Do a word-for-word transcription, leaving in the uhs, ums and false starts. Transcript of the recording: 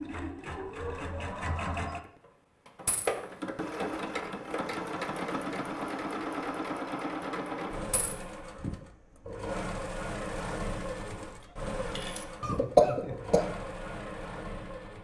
(no speech)